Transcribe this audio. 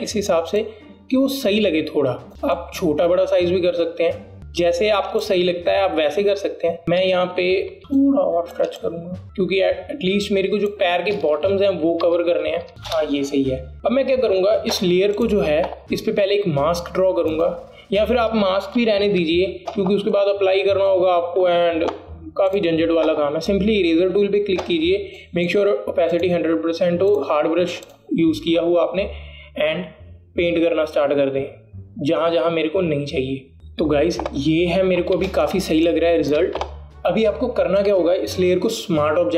इस हिसाब से कि वो सही लगे। थोड़ा आप छोटा बड़ा साइज भी कर सकते हैं, जैसे आपको सही लगता है आप वैसे कर सकते हैं। मैं यहाँ पे थोड़ा और स्ट्रेच करूँगा क्योंकि एटलीस्ट मेरे को जो पैर के बॉटम्स हैं वो कवर करने हैं। हाँ ये सही है। अब मैं क्या करूँगा, इस लेयर को जो है इस पर पहले एक मास्क ड्रॉ करूँगा, या फिर आप मास्क भी रहने दीजिए क्योंकि उसके बाद अप्लाई करना होगा आपको एंड काफ़ी झंझट वाला काम है। सिंपली इरेजर टूल पे क्लिक कीजिए, मेक श्योर ओपेसिटी 100% हो, हार्ड ब्रश यूज़ किया हुआ आपने, एंड पेंट करना स्टार्ट कर दें जहाँ जहाँ मेरे को नहीं चाहिए। तो गाइस ये है, मेरे को अभी काफ़ी सही लग रहा है रिजल्ट। अभी आपको करना क्या होगा, इस लेयर को स्मार्ट ऑब्जेक्ट